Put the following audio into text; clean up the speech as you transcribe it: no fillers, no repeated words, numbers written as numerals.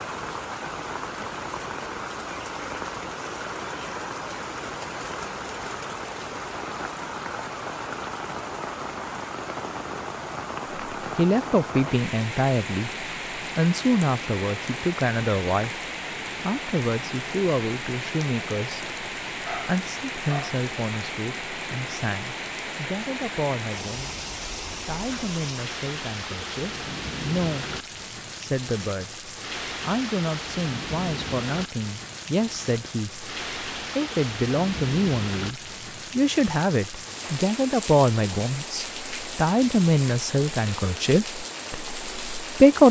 He left off weeping entirely, and soon afterwards he took another wife. Afterwards he flew away to a shoemaker's, and set himself on his roof, and sang, gathered up all her birds, tied them in a silk handkerchief. "No," said the bird, "I do not sing twice for nothing." "Yes," said he, "if it belonged to me only, you should have it. Gathered up all my bones, tied them in a silk handkerchief, pick out